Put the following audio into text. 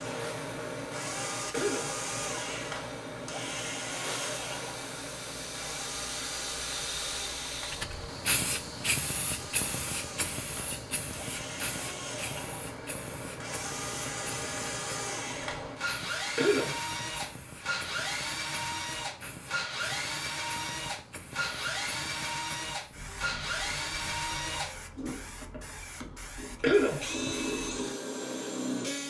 (no speech)